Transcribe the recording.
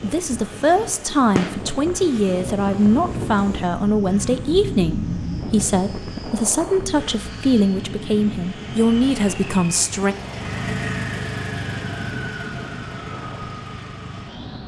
This is the first time for 20 years that I've not found her on a Wednesday evening, he said, with a sudden touch of feeling which became him. Your need has become strict.